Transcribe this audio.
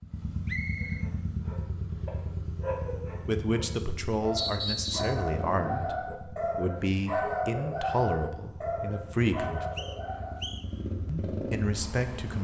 with which the patrols are necessarily armed, would be intolerable in a free country. In respect to